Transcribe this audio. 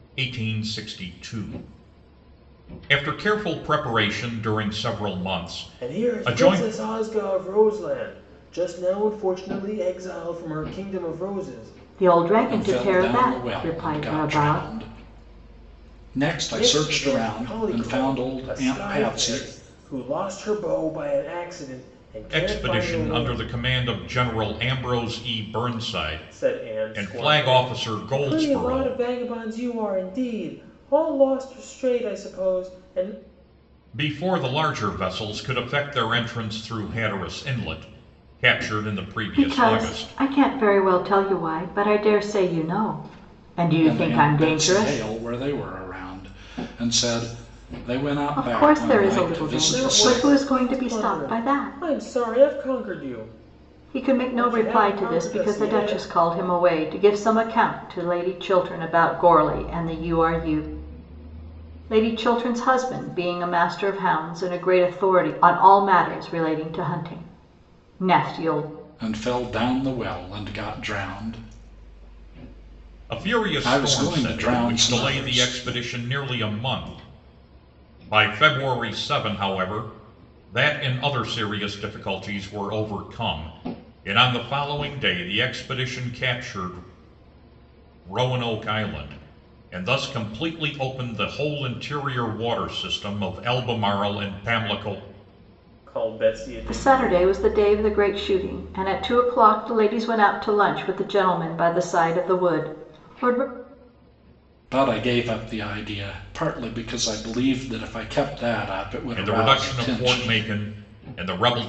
1862. After careful preparation during several months, and here is Princess Ozga of Roseland, just now unfortunately exiled from her kingdom of roses. The old dragon took care of that, replied Marabad. Next, I searched around and found old Aunt Patsy, who lost her bow by an accident and expedition under the command of General Ambrose E. Burnside and Flag Officer Goldsborough. A lot of vagabonds you are indeed, all lost or strayed, I suppose, and before the larger vessels could effect their entrance through Hatteras Inlet, captured in the previous August. I can't very well tell you why, but I dare say you know. And do you think I'm dangerous? Hale, where they were around, and said they went out back. Of course there is a little danger, but who is going to be stopped by that? I'm sorry, I've conquered you. He could make no reply to this because the Duchess called him away to give some account to Lady Chiltern about Goarly and the URU. Lady Chiltern's husband being a master of hounds and a great authority on all matters relating to hunting. Nasty old... And fell down the well and got drowned. A furious storm set in which delayed the expedition nearly a month. By February 7, however, that and other serious difficulties were overcome, and on the following day the expedition captured Roanoke Island, and thus completely opened the whole interior water system of Albemarle and Pamlico. Called Betsy. The Saturday was the day of the great shooting, and at 2 o'clock the ladies went out to lunch with the gentlemen by the side of the wood. But I gave up the idea, partly because I believed that if I kept that up, it would arouse attention. And the reduction of Fort Macon and the rebel